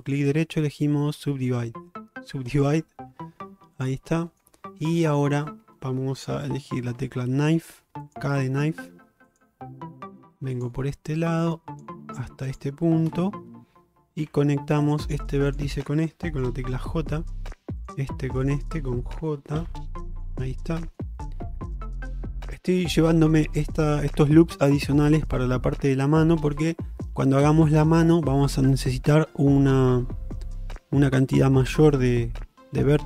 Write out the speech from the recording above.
clic derecho, elegimos Subdivide. Subdivide, ahí está. Y ahora vamos a elegir la tecla Knife, K de Knife. Vengo por este lado hasta este punto y conectamos este vértice con este, con la tecla J. Este con J. Ahí está. Estoy llevándome estos loops adicionales para la parte de la mano porque cuando hagamos la mano vamos a necesitar una cantidad mayor de vértices.